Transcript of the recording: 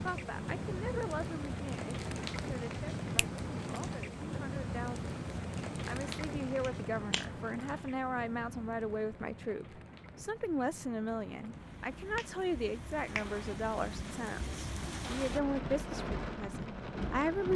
Fuck that. I can never let them again. The check like $200,000. I must leave you here with the governor, for in half an hour I mount and ride away with my troop. Something less than $1 million. I cannot tell you the exact numbers of dollars and cents. We are done with business for the present. I have